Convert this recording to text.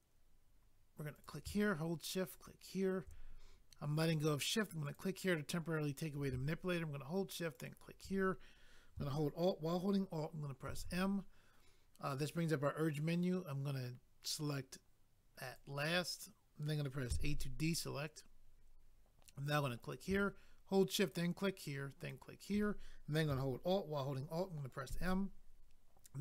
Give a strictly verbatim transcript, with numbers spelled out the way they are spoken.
We're going to click here, hold shift, click here. I'm letting go of shift. I'm going to click here to temporarily take away the manipulator. I'm going to hold shift and click here. I'm going to hold alt. While holding alt, I'm going to press M. Uh, this brings up our urge menu. I'm going to select at last. I'm then going to press A to deselect. I'm now going to click here, hold shift, then click here, then click here. I'm then going to hold alt. While holding alt, I'm going to press M.